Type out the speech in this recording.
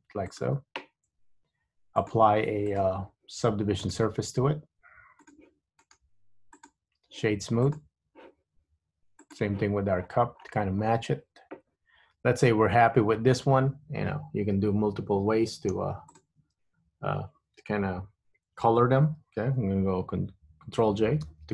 like so. Apply a subdivision surface to it. Shade smooth. Same thing with our cup to kind of match it. Let's say we're happy with this one. You know, you can do multiple ways to kind of color them. Okay, I'm going to go Control J to